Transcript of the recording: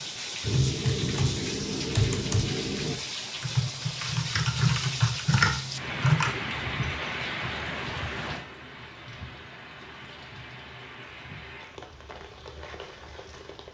(no speech)